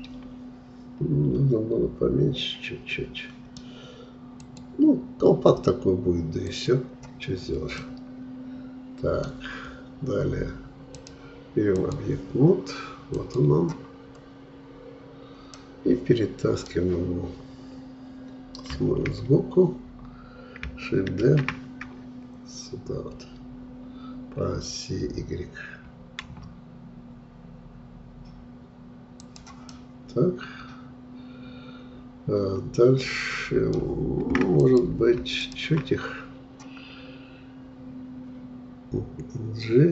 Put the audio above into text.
Нужно было поменьше чуть-чуть. Ну, колпак такой будет, да и все. Что сделаешь? Так, далее. Берем объект мод. Вот он. И перетаскиваем его. Смотрим сбоку. Shift-D. Сюда вот. По оси Y. Так. Дальше, может быть, чуть их G